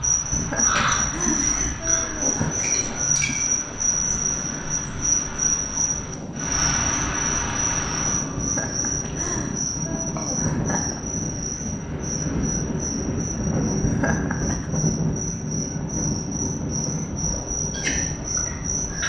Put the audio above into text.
(no speech)